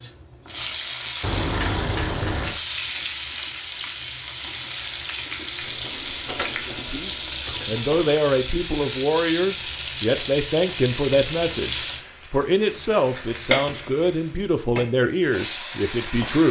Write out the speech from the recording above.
And though they are a people of warriors, yet they thank him for that message. For in itself it sounds good and beautiful in their ears, if it be true.